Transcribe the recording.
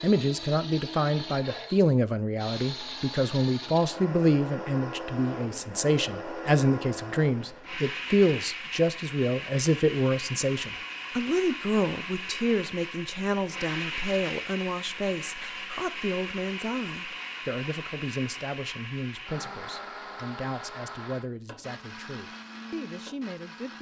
Images cannot be defined by the feeling of unreality, because when we falsely believe an image to be a sensation, as in the case of dreams, it feels just as real as if it were a sensation. A little girl with tears making channels down her pale, unwashed face caught the old man's eye. There are difficulties in establishing Hume's principles and doubts as to whether it is exactly true. See that she made a good